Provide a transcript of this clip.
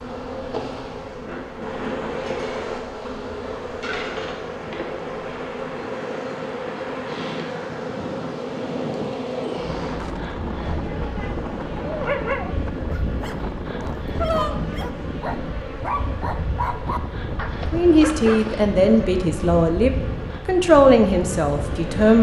Clean his teeth and then bit his lower lip, controlling himself, determined